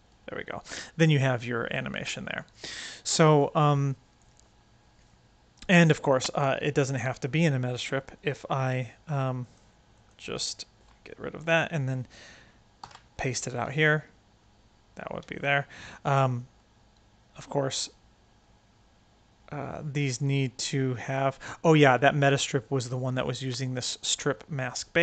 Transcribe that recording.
There we go. Then you have your animation there. So, and of course, it doesn't have to be in a metastrip. If I just get rid of that and then paste it out here, that would be there. Of course, these need to have, oh yeah, that metastrip was the one that was using this strip mask base.